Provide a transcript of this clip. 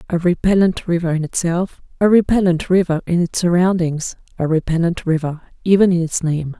a repellent river in itself, a repellent river in its surroundings, a repellent river even in its name.